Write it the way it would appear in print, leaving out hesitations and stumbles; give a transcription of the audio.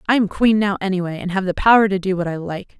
I'm queen now anyway and have the power to do what I like.